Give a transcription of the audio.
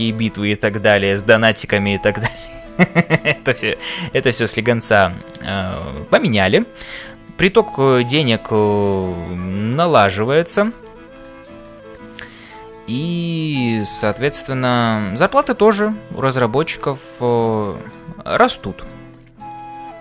и битвы и так далее, с донатиками и так далее. Это все слегонца поменяли. Приток денег налаживается. И, соответственно, зарплаты тоже у разработчиков растут.